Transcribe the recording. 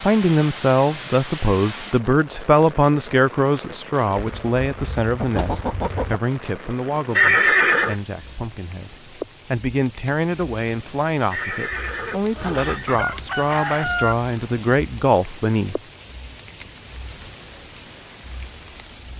Finding themselves thus opposed, the birds fell upon the Scarecrow's straw, which lay at the center of the nest, covering Tip and the Wogglebug and Jack Pumpkinhead, and began tearing it away and flying off with it, only to let it drop straw by straw into the great gulf beneath.